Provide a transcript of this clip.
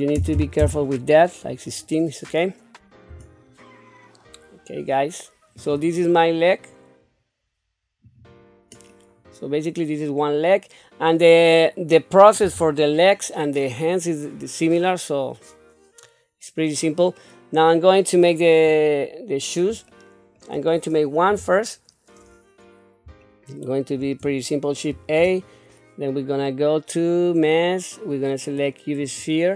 You need to be careful with that, like 16 is okay. Okay guys, so this is my leg. So basically this is one leg, and the process for the legs and the hands is similar, so it's pretty simple. Now I'm going to make the shoes. I'm going to make one first. It's going to be pretty simple, shape A. Then we're gonna go to mask, we're gonna select UV sphere.